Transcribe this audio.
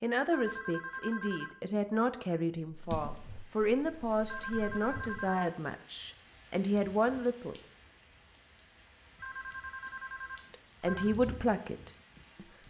In other respects, indeed, it had not carried him far, for in the past he had not desired much, and he had won little, and he would pluck it.